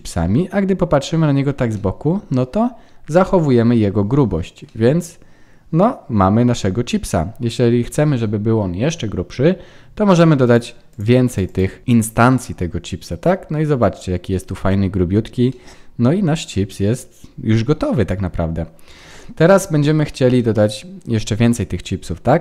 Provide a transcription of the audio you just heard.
psami, a gdy popatrzymy na niego tak z boku, no to zachowujemy jego grubość, więc no mamy naszego chipsa. Jeżeli chcemy, żeby był on jeszcze grubszy, to możemy dodać więcej tych instancji tego chipsa, tak? No i zobaczcie, jaki jest tu fajny, grubiutki. No i nasz chips jest już gotowy tak naprawdę. Teraz będziemy chcieli dodać jeszcze więcej tych chipsów, tak?